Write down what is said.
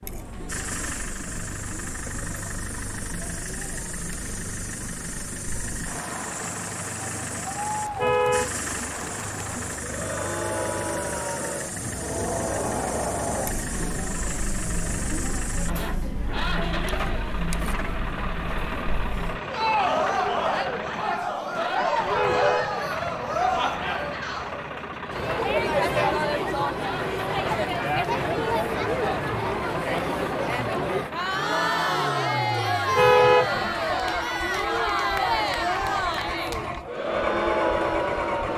(no speech)